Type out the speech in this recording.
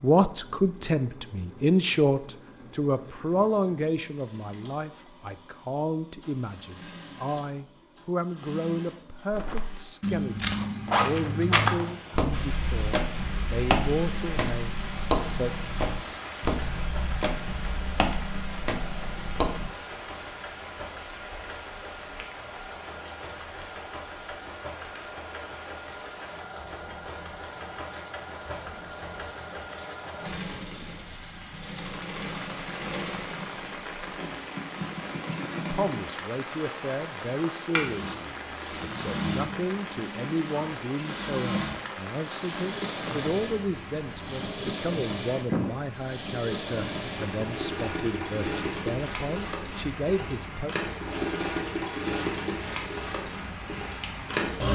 What could tempt me, in short, to a prolongation of my life, I can't imagine. I, who am grown a perfect skeleton, all wrinkled and deformed, may mortal may say. Upon this weighty affair very seriously, but said nothing to any one whomsoever, and answered it with all the resentment becoming one of my high character and unspotted virtue. Thereupon she gave his